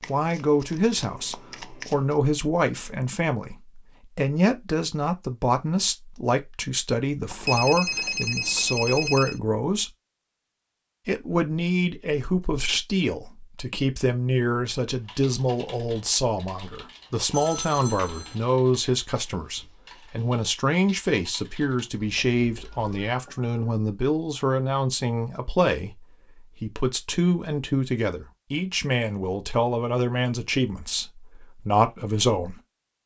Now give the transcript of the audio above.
Why go to his house, or know his wife and family? And yet does not the botanist like to study the flower in the soil where it grows? It would need a hoop of steel to keep them near such a dismal old sawmonger. The small town barber knows his customers, and when a strange face appears to be shaved on the afternoon when the bills are announcing a play, he puts 2 and 2 together. Each man will tell of another man's achievements, not of his own.